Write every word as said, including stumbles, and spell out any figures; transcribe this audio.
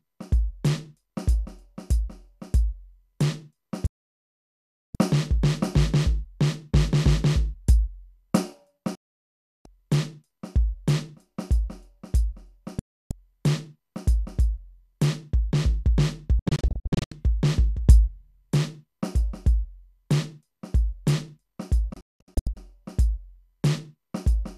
(no speech)